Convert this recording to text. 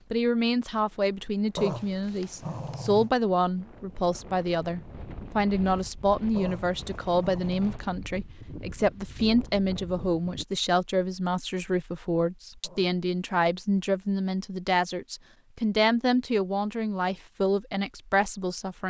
but he remains halfway between the two communities, sold by the one, repulsed by the other, finding not a spot in the universe to call by the name of country, except the faint image of a home which the shelter of his master's roof affords. The Indian tribes had driven them into the deserts, condemned them to a wandering life full of inexpressible suffering.